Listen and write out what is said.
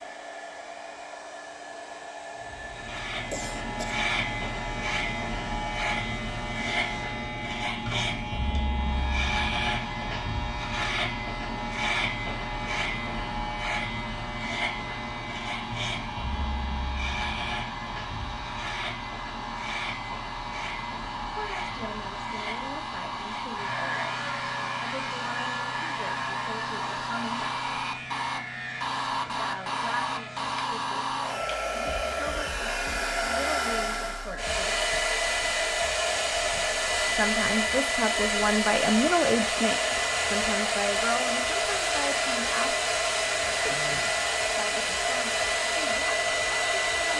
Sometimes this cup was won by a middle-aged snake, sometimes by a girl, and sometimes by a tiny owl.